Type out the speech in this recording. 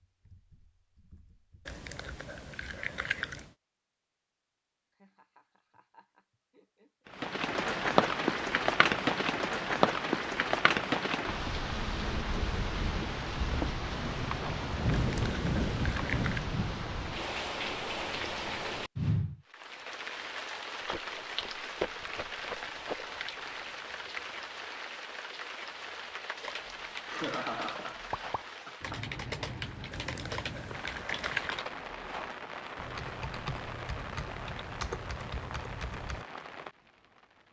(no speech)